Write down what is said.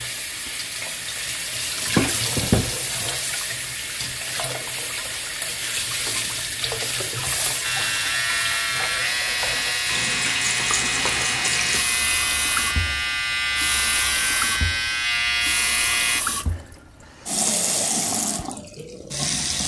(no speech)